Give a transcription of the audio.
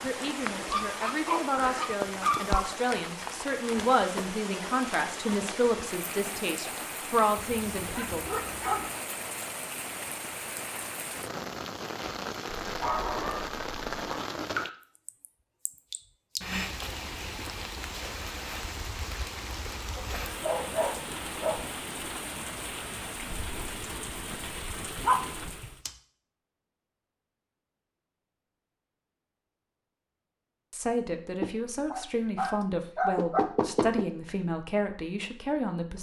Her eagerness to hear everything about Australia and Australians certainly was in pleasing contrast to Miss Phillips's distaste for all things and people. Say, Dick, that if you are so extremely fond of, well, studying the female character, you should carry on the